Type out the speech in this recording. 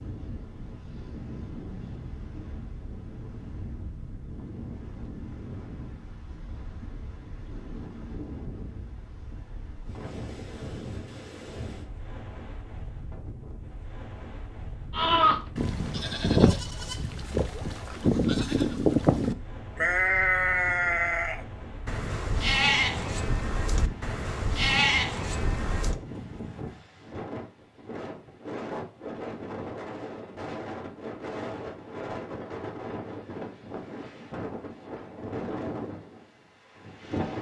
(no speech)